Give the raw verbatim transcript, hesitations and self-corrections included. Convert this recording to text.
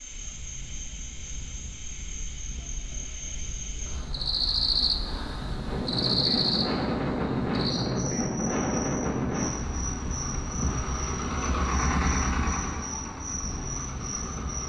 (no speech)